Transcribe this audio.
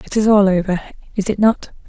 It is all over, is it not?